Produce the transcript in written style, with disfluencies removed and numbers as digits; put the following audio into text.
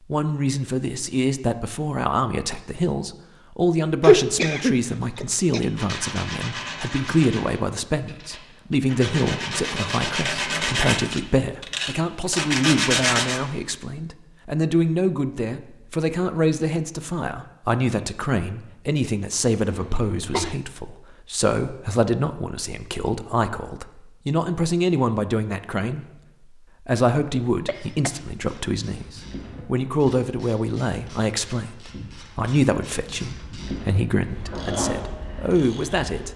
One reason for this is that before our army attacked the hills, all the underbrush and small trees that might conceal the advance of our men had been cleared away by the Spaniards, leaving the hill, except for the high crest, comparatively bare. "They can't possibly live where they are now," he explained, "and they're doing no good there, for they can't raise their heads to fire." I knew that to Crane, anything that savoured of a pose was hateful, so, as I did not want to see him killed, I called, "You're not impressing anyone by doing that, Crane." As I hoped he would, he instantly dropped to his knees. When he crawled over to where we lay, I explained. I knew that would fetch him, and he grinned and said, "Oh, was that it?"